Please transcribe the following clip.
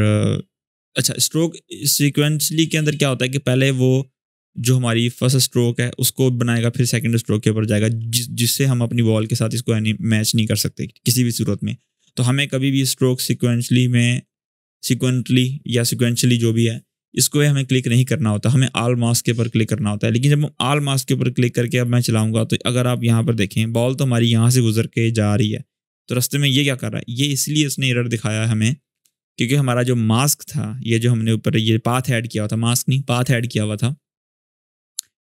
अच्छा, stroke sequentially के अंदर क्या होता है कि पहले वो जो हमारी फर्स्ट स्ट्रोक है उसको बनाएगा, फिर सेकंड स्ट्रोक के ऊपर जाएगा, जिससे हम अपनी बॉल के साथ इसको मैच नहीं कर सकते किसी भी सूरत में। तो हमें कभी भी स्ट्रोक सिक्वेंटली या सिक्वेंशली जो भी है इसको हमें क्लिक नहीं करना होता, हमें ऑल मास्क के ऊपर क्लिक करना होता है। लेकिन जब हम ऑल मास्क के ऊपर क्लिक करके अब मैं चलाऊंगा तो अगर आप यहाँ पर देखें बॉल तो हमारी यहाँ से गुजर के जा रही है, तो रास्ते में ये क्या कर रहा है, ये इसलिए इसने एरर दिखाया हमें क्योंकि हमारा जो मास्क था, ये जो हमने ऊपर ये पाथ ऐड किया हुआ था, मास्क नहीं पाथ ऐड किया हुआ था,